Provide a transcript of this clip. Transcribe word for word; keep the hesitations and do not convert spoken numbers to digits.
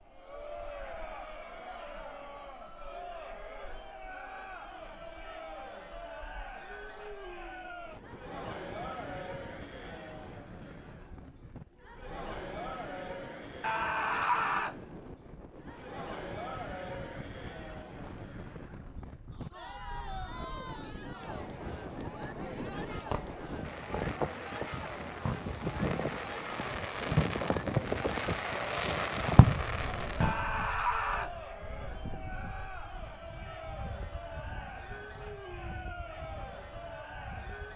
(no speech)